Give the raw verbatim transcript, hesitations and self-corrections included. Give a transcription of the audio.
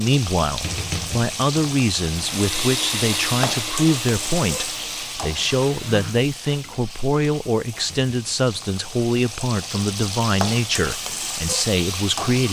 Meanwhile, by other reasons with which they try to prove their point, they show that they think corporeal or extended substance wholly apart from the divine nature, and say it was created